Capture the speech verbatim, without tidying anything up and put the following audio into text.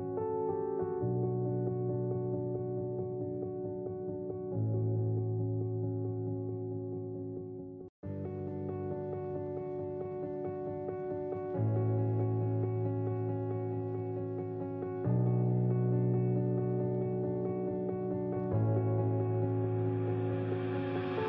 (no speech)